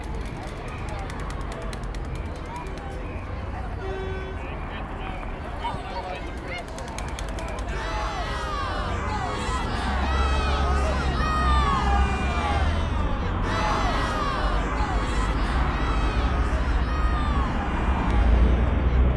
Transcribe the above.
(no speech)